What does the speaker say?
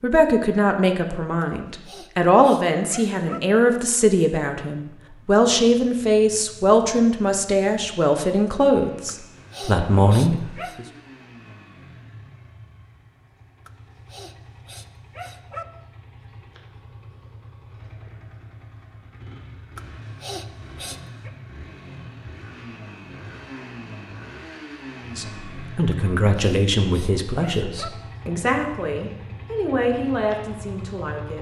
Rebecca could not make up her mind. At all events, he had an air of the city about him. Well-shaven face, well-trimmed mustache, well-fitting clothes. That morning, and a congratulation with his pleasures. Exactly. Anyway, he laughed and seemed to like it.